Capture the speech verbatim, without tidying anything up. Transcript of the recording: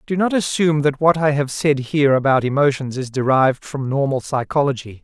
Do not assume that what I have said here about emotions is derived from normal psychology.